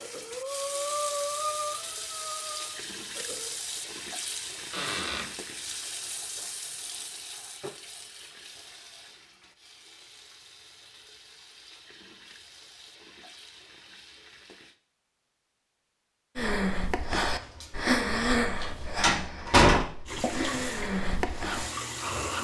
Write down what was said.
(no speech)